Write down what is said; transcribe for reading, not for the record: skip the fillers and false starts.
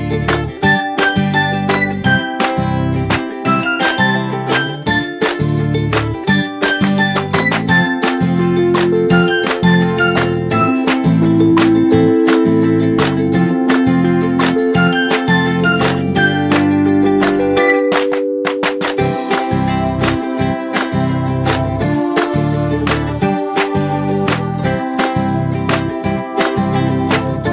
(no speech)